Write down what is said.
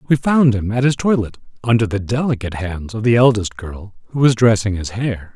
We found him at his toilet, under the delicate hands of the eldest girl, who was dressing his hair.